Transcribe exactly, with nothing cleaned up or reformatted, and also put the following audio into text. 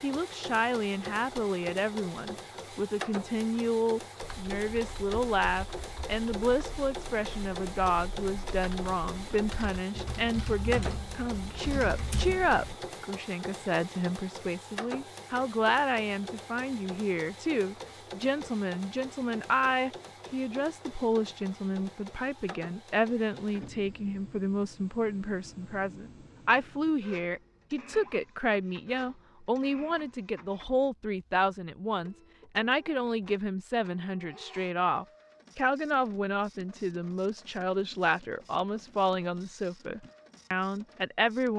He looked shyly and happily at everyone, with a continual, nervous little laugh, and the blissful expression of a dog who has done wrong, been punished, and forgiven. "Come, cheer up, cheer up," Grushenka said to him persuasively. "How glad I am to find you here, too. Gentlemen, gentlemen, I—" He addressed the Polish gentleman with the pipe again, evidently taking him for the most important person present. "I flew here." "He took it," cried Mitya, "only he wanted to get the whole three thousand at once, and I could only give him seven hundred straight off." Kalganov went off into the most childish laughter, almost falling on the sofa. Down at everyone